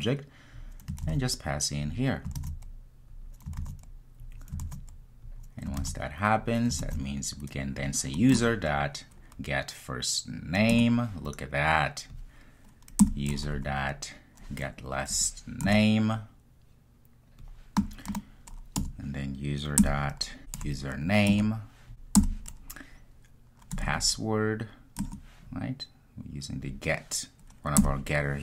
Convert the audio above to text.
object and just pass in here. And once that happens, that means we can then say user.getFirstName. Look at that. User.getLastName. And then user.username. Password, right? We're using the get, one of our getter